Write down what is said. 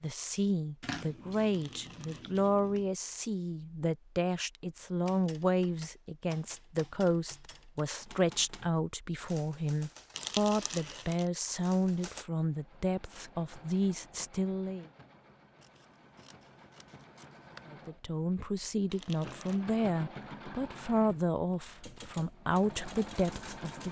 The sea, the great, the glorious sea that dashed its long waves against the coast, was stretched out before him. Thought the bells sounded from the depths of these still lakes. The tone proceeded not from there, but farther off, from out the depths of the